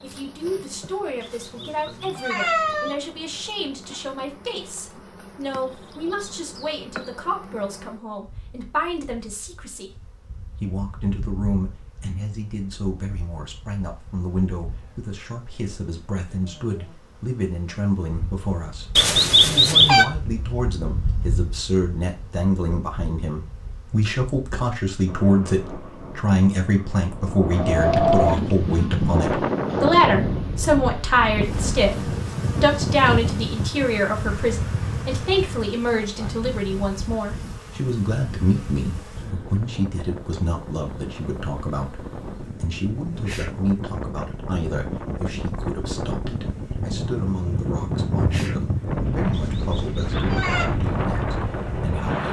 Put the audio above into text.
If you do, the story of this will get out everywhere, and I shall be ashamed to show my face. No, we must just wait until the Cock girls come home, and bind them to secrecy. He walked into the room, and as he did so, Barrymore sprang up from the window with a sharp hiss of his breath and stood, livid and trembling, before us. He ran wildly towards them, his absurd net dangling behind him. We shuffled cautiously towards it, trying every plank before we dared to put our whole weight upon it. The latter, somewhat tired and stiff, ducked down into the interior of her prison, and thankfully emerged into liberty once more. She was glad to meet me, but when she did, it was not love that she would talk about, and she wouldn't have let me talk about it either if she could have stopped it. I stood among the rocks watching them, very much puzzled as to what I would do next, and how